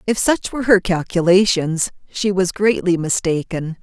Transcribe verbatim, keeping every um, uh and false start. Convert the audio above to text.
If such were her calculations, she was greatly mistaken.